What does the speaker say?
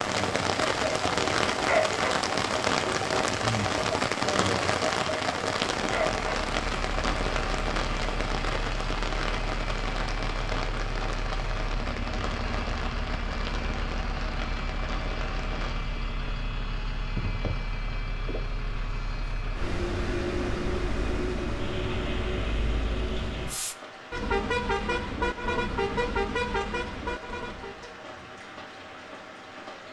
(no speech)